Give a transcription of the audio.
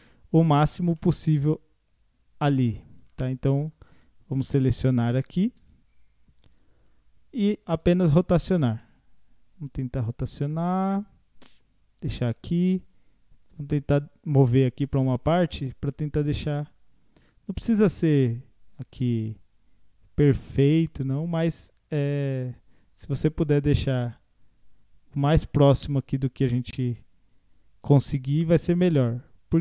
o máximo possível ali, tá? Então, vamos selecionar aqui e apenas rotacionar. Vamos tentar rotacionar, deixar aqui, vamos tentar mover aqui para uma parte, para tentar deixar, não precisa ser aqui perfeito não, mas se você puder deixar o mais próximo aqui do que a gente conseguir, vai ser melhor.